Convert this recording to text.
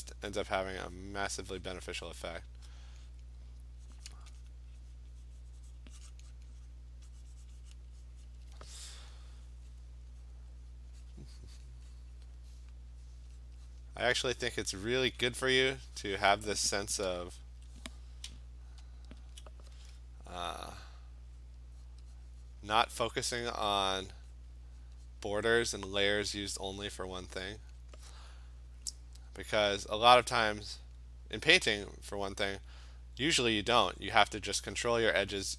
ends up having a massively beneficial effect. I actually think it's really good for you to have this sense of not focusing on borders and layers used only for one thing, because a lot of times in painting, for one thing, usually you don't. You have to just control your edges